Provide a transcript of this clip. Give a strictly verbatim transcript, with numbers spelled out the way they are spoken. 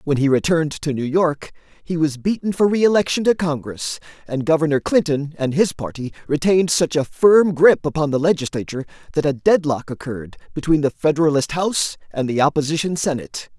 When he returned to New York, he was beaten for re-election to Congress, and Governor Clinton and his party retained such a firm grip upon the legislature that a deadlock occurred between the Federalist House and the opposition Senate.